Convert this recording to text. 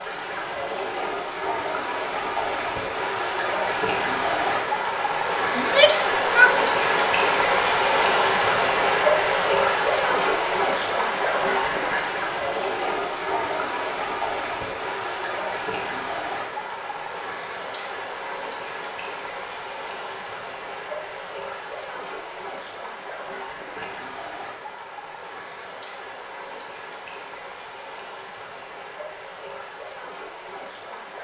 (no speech)